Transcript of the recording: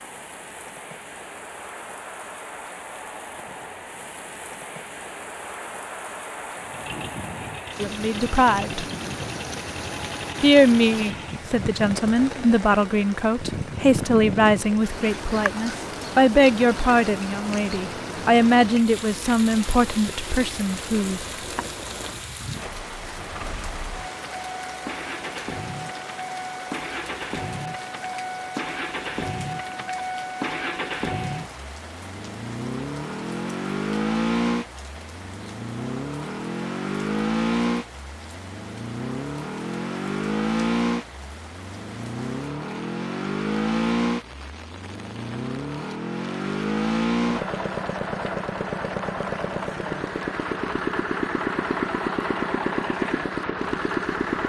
Absolutely deprived. "Hear me," said the gentleman in the bottle-green coat, hastily rising with great politeness. "I beg your pardon, young lady. I imagined it was some important person who..."